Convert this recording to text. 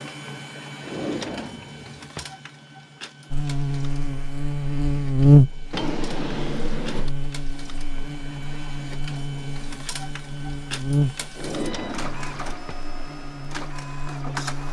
(no speech)